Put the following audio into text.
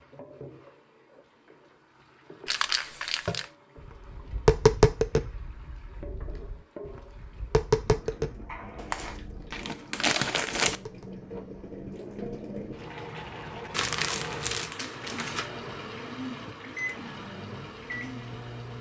(no speech)